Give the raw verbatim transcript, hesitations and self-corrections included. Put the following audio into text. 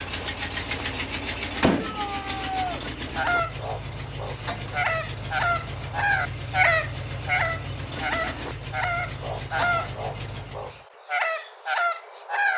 (no speech)